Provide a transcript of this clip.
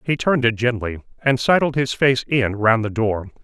He turned it gently, and sidled his face in round the door.